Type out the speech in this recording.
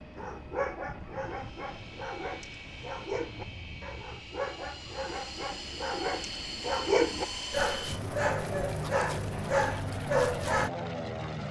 (no speech)